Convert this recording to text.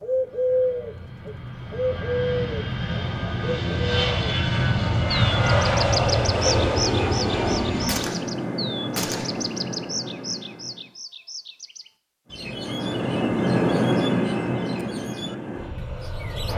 (no speech)